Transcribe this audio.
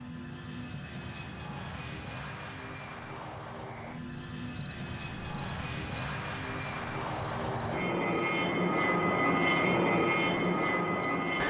(no speech)